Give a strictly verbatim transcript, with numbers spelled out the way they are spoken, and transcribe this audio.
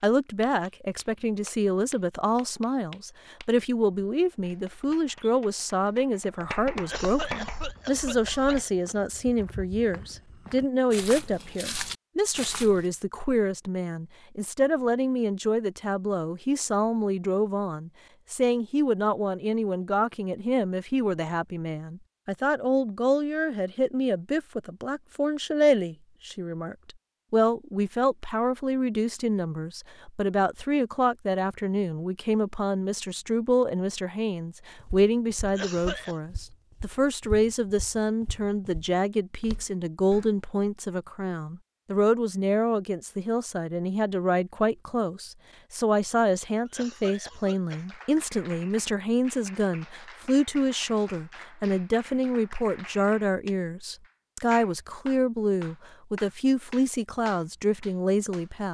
I looked back, expecting to see Elizabeth all smiles, but if you will believe me, the foolish girl was sobbing as if her heart was broken. Missus O'Shaughnessy has not seen him for years. Didn't know he lived up here. Mister Stewart is the queerest man. Instead of letting me enjoy the tableau, he solemnly drove on, saying he would not want anyone gawking at him if he were the happy man. "I thought old Gollier had hit me a biff with a blackthorn shillelagh," she remarked. Well, we felt powerfully reduced in numbers, but about three o'clock that afternoon we came upon Mister Struble and Mister Haynes waiting beside the road for us. The first rays of the sun turned the jagged peaks into golden points of a crown. The road was narrow against the hillside, and he had to ride quite close, so I saw his handsome face plainly. Instantly, Mister Haynes's gun flew to his shoulder, and a deafening report jarred our ears. The sky was clear blue, with a few fleecy clouds drifting lazily past.